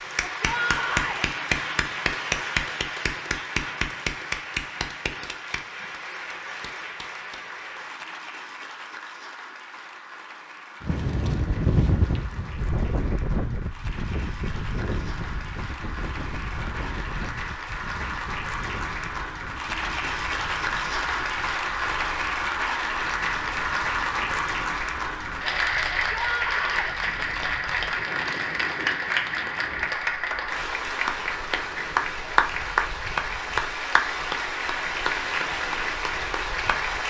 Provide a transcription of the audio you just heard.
(no speech)